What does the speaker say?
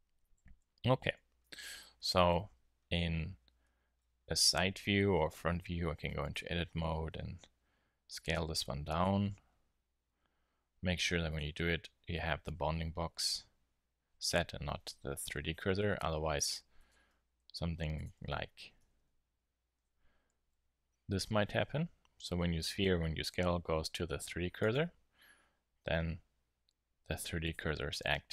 Okay, so in a side view or front view, I can go into edit mode and scale this one down. Make sure that when you do it, you have the bounding box set and not the 3D cursor. Otherwise, something like this might happen. So when you sphere, when you scale, goes to the 3D cursor, then the 3D cursor is active.